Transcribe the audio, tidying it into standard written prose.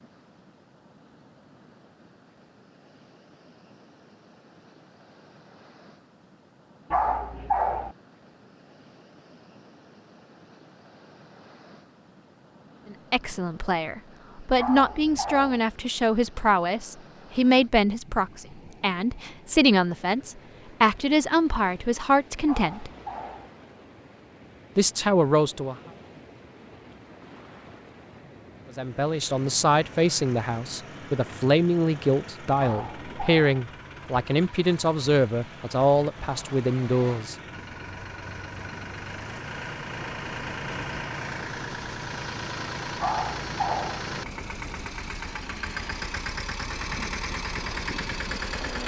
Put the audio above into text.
An excellent player, but not being strong enough to show his prowess, he made Ben his proxy, and, sitting on the fence, acted as umpire to his heart's content. This tower rose to a height. It was embellished on the side facing the house with a flamingly gilt dial, peering, like an impudent observer, at all that passed within doors.